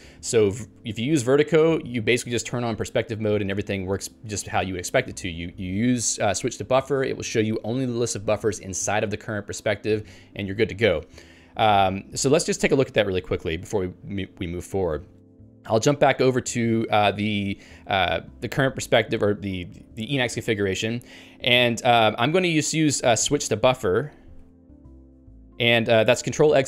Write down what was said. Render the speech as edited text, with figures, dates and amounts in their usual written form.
So if you use Vertigo, you basically just turn on perspective mode and everything works just how you would expect it to. You use switch to buffer, it will show you only the list of buffers inside of the current perspective, and you're good to go. So let's just take a look at that really quickly before we move forward. I'll jump back over to the current perspective, or the Emacs configuration, and I'm going to use switch to buffer, and that's Control X